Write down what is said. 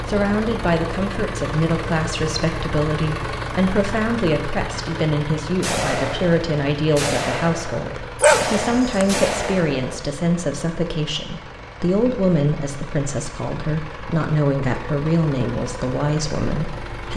surrounded by the comforts of middle-class respectability, and profoundly oppressed even in his youth by the Puritan ideals of the household, he sometimes experienced a sense of suffocation. The old woman, as the princess called her, not knowing that her real name was the wise woman,